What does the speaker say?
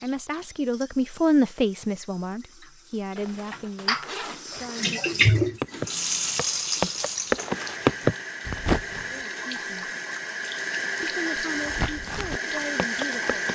I must ask you to look me full in the face, Miss Wilmot," he added, laughingly, drawing her very attention. "You sing upon those keys so bright and beautiful.